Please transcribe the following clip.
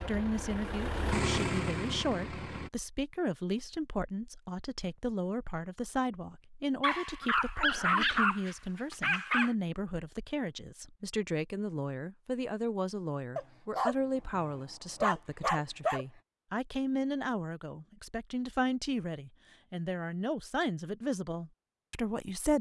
During this interview, which should be very short, the speaker of least importance ought to take the lower part of the sidewalk in order to keep the person with whom he is conversing from the neighborhood of the carriages. Mr. Drake and the lawyer, for the other was a lawyer, were utterly powerless to stop the catastrophe. I came in an hour ago, expecting to find tea ready, and there are no signs of it visible. After what you said,